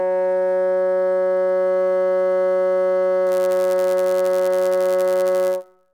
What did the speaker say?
(no speech)